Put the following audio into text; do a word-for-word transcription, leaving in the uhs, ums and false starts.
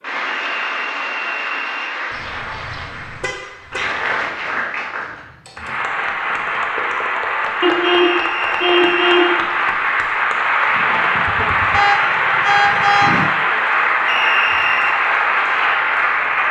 (no speech)